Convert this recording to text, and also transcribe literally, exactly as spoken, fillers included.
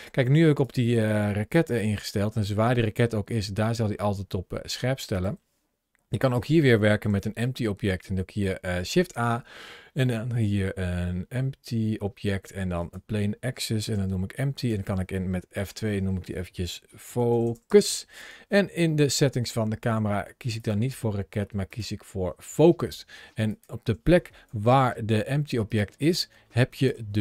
Kijk, nu heb ik op die uh, raket uh, ingesteld. En zwaar die raket ook is, daar zal hij altijd op uh, scherp stellen. Je kan ook hier weer werken met een empty object. En ook hier uh, shift A. En dan hier een empty object. En dan een plane axis. En dan noem ik empty. En dan kan ik in met F twee noem ik die eventjes focus. En in de settings van de camera kies ik dan niet voor raket, maar kies ik voor focus. En op de plek waar de empty object is, heb je de